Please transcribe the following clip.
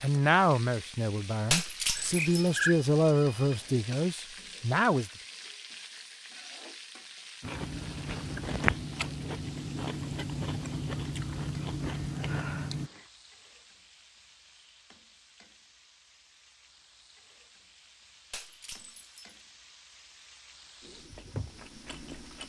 And now, most noble Baron, said the illustrious Hilario Frosticos, now is the...